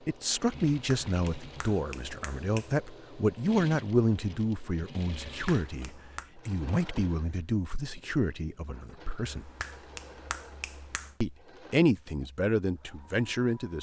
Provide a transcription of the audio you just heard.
It struck me just now at the door, Mr. Armadale, that what you are not willing to do for your own security, you might be willing to do for the security of another person. Anything's better than to venture into this